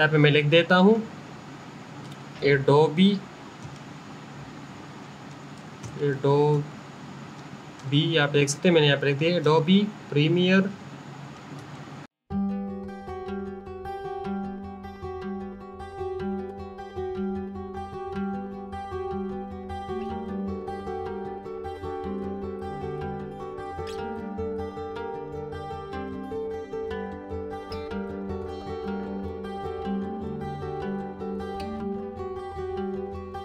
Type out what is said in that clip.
यहाँ पे मैं लिख देता हूँ एडोबी यहाँ पे देख सकते हैं, मैंने यहाँ पे लिख दिया एडोबी प्रीमियर